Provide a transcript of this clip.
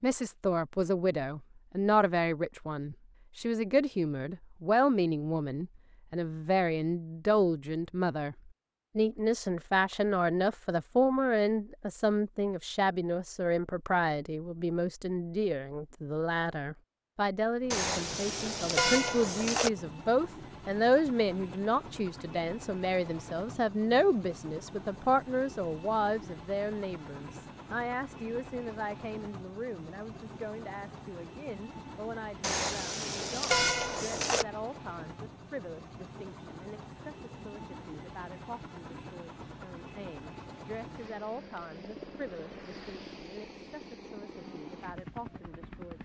Mrs. Thorpe was a widow, and not a very rich one. She was a good-humoured, well-meaning woman, and a very indulgent mother. Neatness and fashion are enough for the former, and something of shabbiness or impropriety will be most endearing to the latter. Fidelity and complacence are the principal beauties of both, and those men who do not choose to dance or marry themselves have no business with the partners or wives of their neighbors. I asked you as soon as I came into the room, and I was just going to ask you again, but when I turned around, you were gone, dressed at all times with frivolous distinction and excessive solicitude about a costume of own aim. Dresses at all times with frivolous distinction and excessive solicitude about a costume destroyed.